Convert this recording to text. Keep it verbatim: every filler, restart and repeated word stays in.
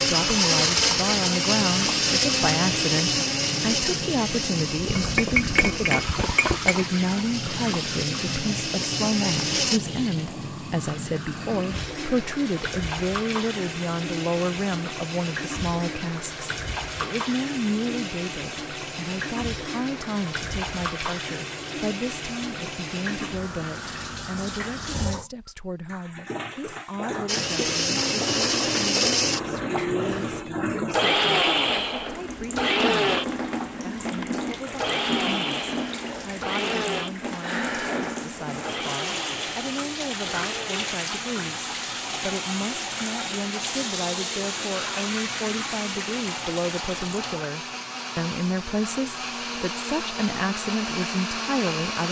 Dropping a lighted cigar on the ground, as if by accident, I took the opportunity, in stooping to pick it up, of igniting quietly the piece of slow match, whose end, as I said before, protruded a very little beyond the lower rim of one of the smaller casks. It was now nearly daybreak, and I thought it high time to take my departure. By this time it began to grow dark, and I directed my steps toward home. This odd little gentleman was dressed in a loose, swaddling sky blue silkman, of a tight-breeding kind, fastened over buckles of canvas. My body was now inclined towards the side of the car, at an angle of about forty-five degrees, but it must not be understood that I was therefore only forty-five degrees below the perpendicular, in their places, that such an accident was entirely out